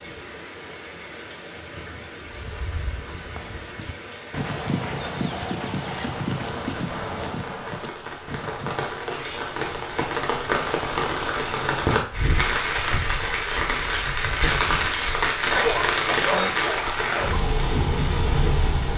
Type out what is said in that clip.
(no speech)